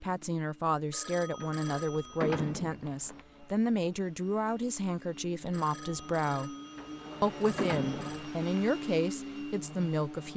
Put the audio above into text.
Patsy and her father stared at one another with grave intentness. Then the Major drew out his handkerchief and mopped his brow. "Milk within, and in your case it's the milk of